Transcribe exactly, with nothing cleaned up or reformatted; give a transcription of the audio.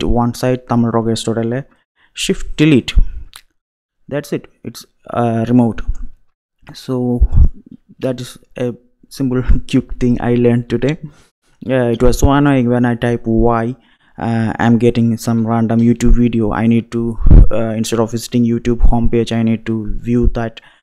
one side Tamil Rock Story. Shift delete. That's it. It's uh, removed. So that is a simple cute thing I learned today. Yeah, it was so annoying when I type Y. Uh, I'm getting some random YouTube video. I need to uh, instead of visiting YouTube homepage, I need to view that